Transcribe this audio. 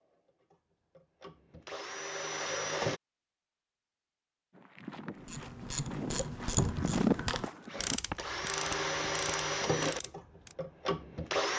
(no speech)